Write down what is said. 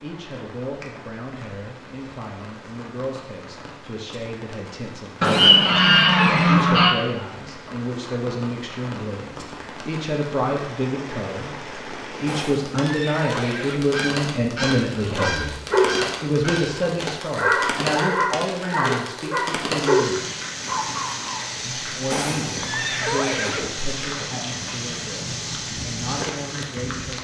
Each had a wealth of brown hair, inclining, in the girl's case, to a shade that had tints of color. Each had gray eyes, in which there was a mixture of blue. Each had a bright, vivid color. Each was undeniably good-looking and eminently healthy. It was with a sudden start, and I looked all around and speak to the room. One evening, there was a picture of atmosphere, and not a one great